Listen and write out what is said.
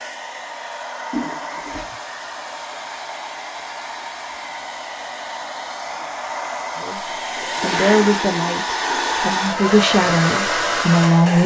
And there was the light coming through the shadow, and along